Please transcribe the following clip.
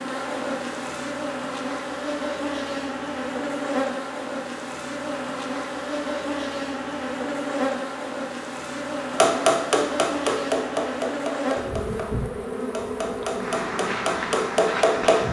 (no speech)